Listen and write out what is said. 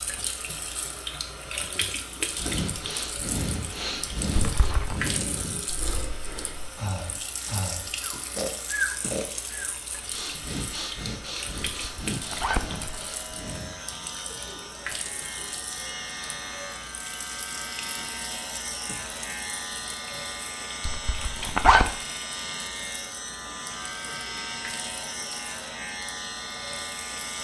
(no speech)